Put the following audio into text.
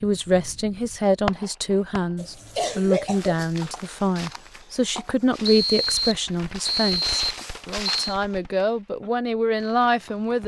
He was resting his head on his 2 hands and looking down into the fire, so she could not read the expression on his face. Long time ago, but when he were in life and with